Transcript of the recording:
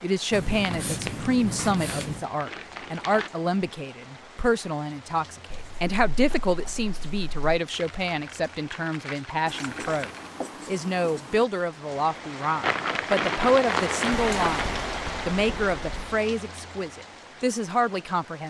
It is Chopin at the supreme summit of his art, an art alembicated, personal and intoxicating. And how difficult it seems to be to write of Chopin except in terms of impassioned prose, is no builder of the lofty rhyme, but the poet of the single line, the maker of the phrase exquisite. This is hardly comprehensible.